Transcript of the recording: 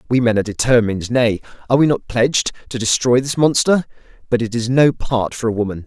We men are determined, nay, are we not pledged to destroy this monster? But it is no part for a woman.